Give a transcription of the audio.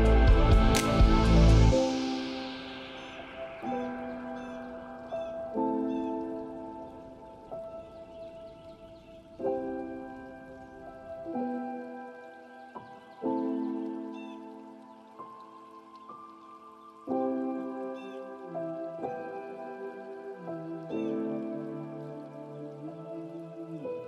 (no speech)